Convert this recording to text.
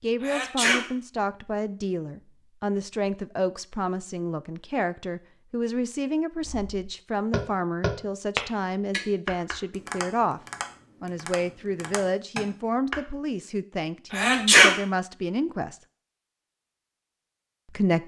Gabriel's farm had been stocked by a dealer, on the strength of Oak's promising look and character, who was receiving a percentage from the farmer till such time as the advance should be cleared off. On his way through the village, he informed the police, who thanked him and said there must be an inquest connected